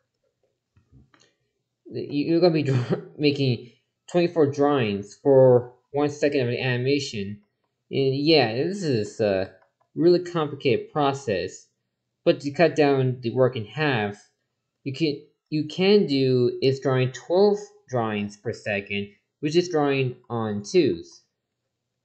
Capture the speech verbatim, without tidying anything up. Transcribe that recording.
You're gonna be making twenty-four drawings for one second of an animation. And yeah, this is a really complicated process. But to cut down the work in half, you can you can do is drawing twelve drawings per second, which is drawing on twos.